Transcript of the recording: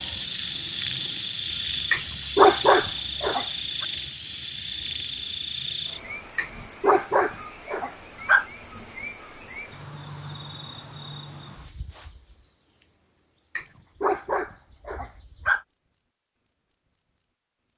(no speech)